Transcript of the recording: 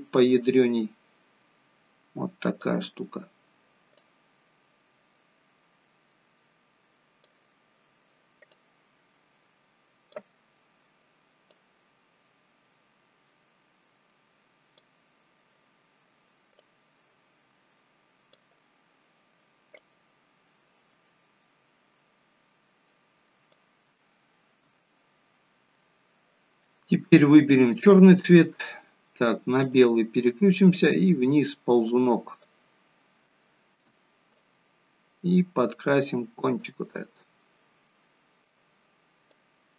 поядреней. Вот такая штука. Теперь выберем черный цвет. Так, на белый переключимся и вниз ползунок. И подкрасим кончик вот этот.